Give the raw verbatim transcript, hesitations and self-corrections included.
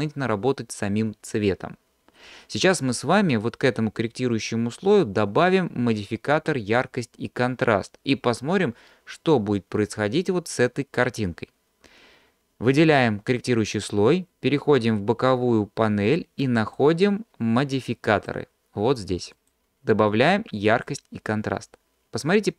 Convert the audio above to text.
работать с самим цветом. Сейчас мы с вами вот к этому корректирующему слою добавим модификатор яркость и контраст и посмотрим, что будет происходить вот с этой картинкой. Выделяем корректирующий слой, переходим в боковую панель и находим модификаторы. Вот здесь. Добавляем яркость и контраст. Посмотрите,